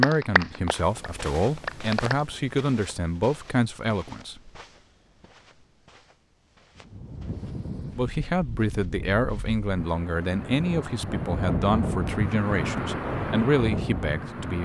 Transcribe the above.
American himself, after all, and perhaps he could understand both kinds of eloquence. But he had breathed the air of England longer than any of his people had done for 3 generations, and really he begged to be